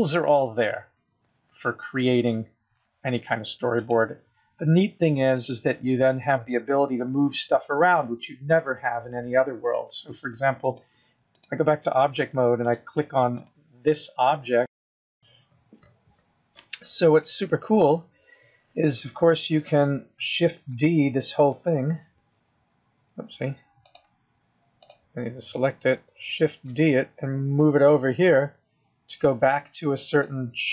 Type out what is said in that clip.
tools are all there for creating any kind of storyboard. The neat thing is that you then have the ability to move stuff around, which you'd never have in any other world. So for example, I go back to object mode and I click on this object. So what's super cool is, of course, you can Shift D this whole thing. Oopsie. I need to select it, Shift D it, and move it over here to go back to a certain